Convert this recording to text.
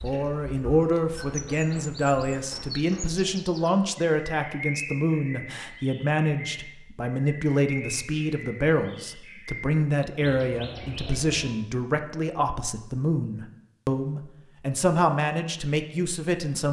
For in order for the Gens of Dalius to be in position to launch their attack against the moon, he had managed, by manipulating the speed of the barrels, to bring that area into position directly opposite the moon. And somehow managed to make use of it in some